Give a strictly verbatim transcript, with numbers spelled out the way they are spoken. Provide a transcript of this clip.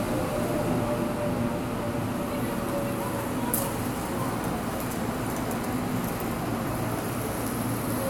(no speech)